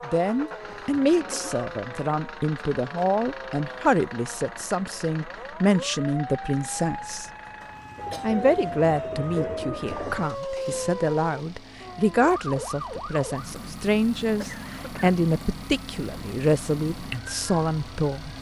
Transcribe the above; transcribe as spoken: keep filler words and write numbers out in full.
Then a maidservant ran into the hall and hurriedly said something mentioning the princess. "I'm very glad to meet you here, Count," he said aloud, regardless of the presence of strangers, and in a particularly resolute and solemn tone.